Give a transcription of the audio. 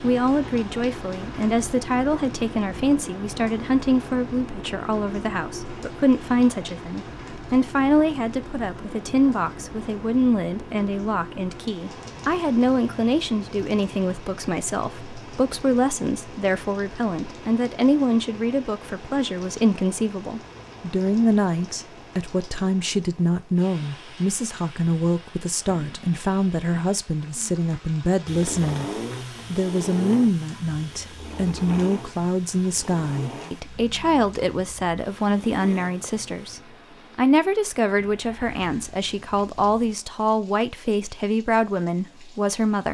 We all agreed joyfully, and as the title had taken our fancy, we started hunting for a blue pitcher all over the house, but couldn't find such a thing, and finally had to put up with a tin box with a wooden lid and a lock and key. I had no inclination to do anything with books myself. Books were lessons, therefore repellent, and that anyone should read a book for pleasure was inconceivable. During the night, at what time she did not know, Mrs. Hockin awoke with a start and found that her husband was sitting up in bed listening. There was a moon that night, and no clouds in the sky. A child, it was said, of one of the unmarried sisters. I never discovered which of her aunts, as she called all these tall, white-faced, heavy-browed women, was her mother.